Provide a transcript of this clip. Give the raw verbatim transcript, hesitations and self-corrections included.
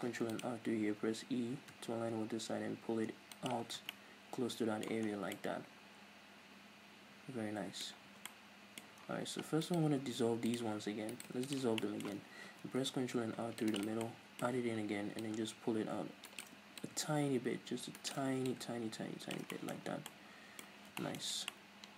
Control and R two here, press E to align with the side and pull it out close to that area like that. Very nice. Alright, so first I want to dissolve these ones again. Let's dissolve them again. Press Control and R through the middle, add it in again, and then just pull it out a tiny bit, just a tiny, tiny, tiny, tiny bit like that. Nice.